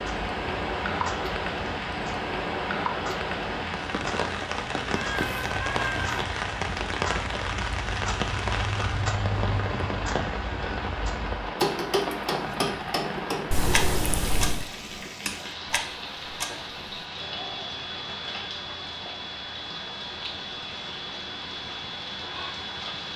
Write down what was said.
(no speech)